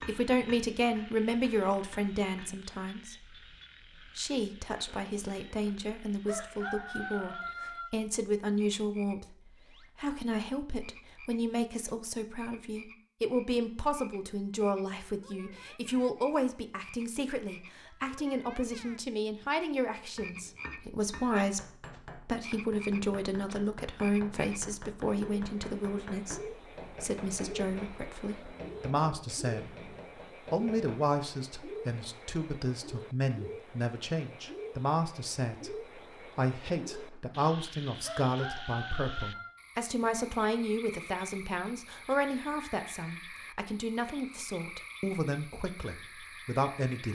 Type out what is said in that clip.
If we don't meet again, remember your old friend Dan sometimes." She, touched by his late danger and the wistful look he wore, answered with unusual warmth, "How can I help it when you make us all so proud of you? It will be impossible to endure life with you if you will always be acting secretly, acting in opposition to me and hiding your actions." It was wise, but he would have enjoyed another look at home faces before he went into the wilderness, said Mrs. Joe regretfully. The master said, "Only the wisest and stupidest of men never change." The master said, "I hate the ousting of scarlet by purple." "As to my supplying you with £1,000, or only half that sum, I can do nothing of the sort." "Move them quickly, without any delay."